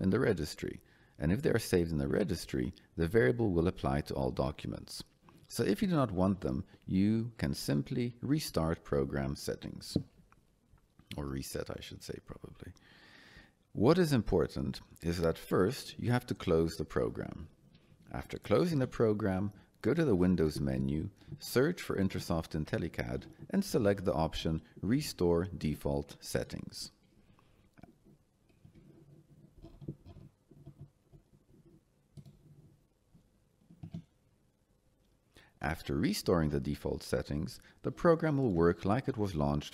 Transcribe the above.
in the registry. And if they are saved in the registry, the variable will apply to all documents. So if you do not want them, you can simply restart program settings. Or reset, I should say, probably. What is important is that first you have to close the program. After closing the program, go to the Windows menu, search for Intersoft IntelliCAD, and select the option Restore Default Settings. After restoring the default settings, the program will work like it was launched